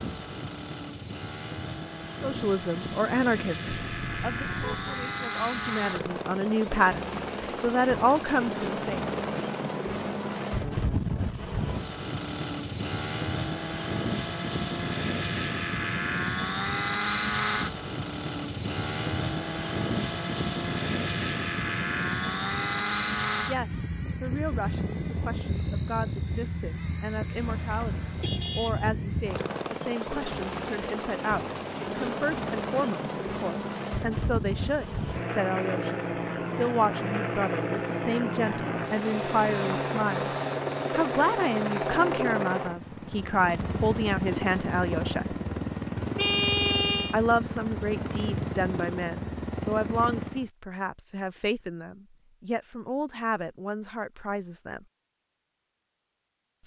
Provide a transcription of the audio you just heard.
Socialism, or anarchism, of the transformation of all humanity on a new pattern, so that it all comes to the same. Yes, for real Russians, the questions of God's existence and of immortality, or as you say, the same questions turned inside out, come first and foremost, of course, and so they should, said Alyosha, still watching his brother with the same gentle and inquiring smile. "How glad I am you've come, Karamazov!" he cried, holding out his hand to Alyosha. "I love some great deeds done by men, though I've long ceased perhaps to have faith in them. Yet from old habit one's heart prizes them.